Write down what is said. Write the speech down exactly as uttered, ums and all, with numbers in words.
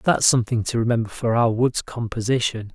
That's something to remember for our wood's composition.